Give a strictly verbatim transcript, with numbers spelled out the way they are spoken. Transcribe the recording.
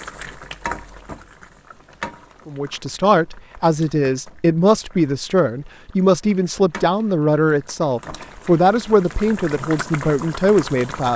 from which to start. As it is, it must be the stern. You must even slip down the rudder itself, for that is where the painter that holds the boat in tow is made fast.